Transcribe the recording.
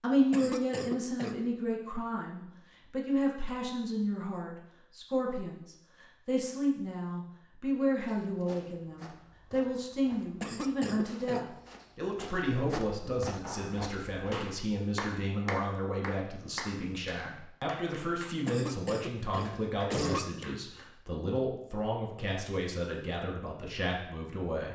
I mean, you are yet innocent of any great crime, but you have passions in your heart, scorpions. They sleep now. Beware how you awaken them. They will sting you, even unto death." "It looks pretty hopeless, doesn't it?" said Mr. Fenwick, as he and Mr. Damon were on their way back to the sleeping shack. After the first few minutes of watching Tom click out the messages, the little throng of castaways that had gathered about the shack moved away.